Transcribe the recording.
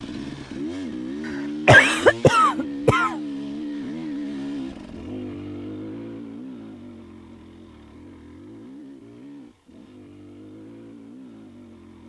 (no speech)